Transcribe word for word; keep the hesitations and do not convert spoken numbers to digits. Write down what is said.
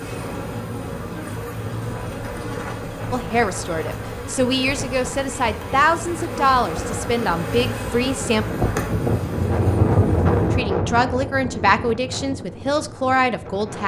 Well, hair restorative. So we years ago set aside thousands of dollars to spend on big free sample treating drug, liquor, and tobacco addictions with Hill's Chloride of Gold tabs.